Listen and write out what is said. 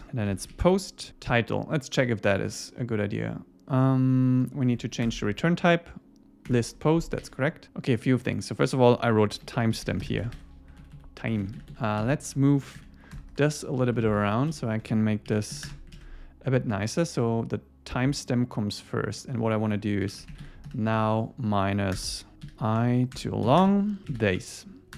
And then it's post title. Let's check if that is a good idea. We need to change the return type. List post, that's correct. Okay, a few things. So first of all, I wrote timestamp here. Time. Let's move this a little bit around so I can make this a bit nicer. So the timestamp comes first. And what I want to do is now minus I to long days.